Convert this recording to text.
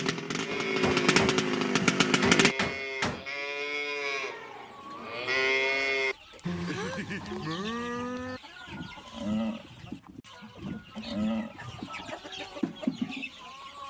(no speech)